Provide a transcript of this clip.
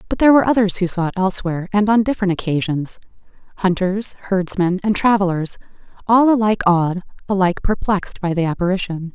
But there were others who saw it elsewhere and on different occasions. Hunters, herdsmen, and travelers, all alike awed, alike perplexed by the apparition.